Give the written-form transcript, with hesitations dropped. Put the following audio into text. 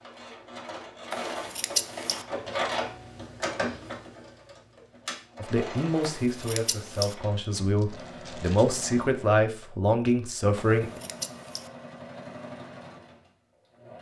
The inmost history of the self-conscious will, the most secret life, longing, suffering,